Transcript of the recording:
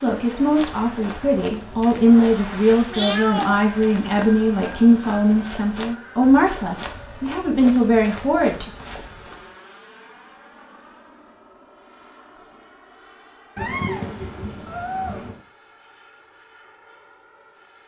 Look, it's most awfully pretty, all inlaid with real silver and ivory and ebony like King Solomon's temple. Oh, Martha, you haven't been so very horrid to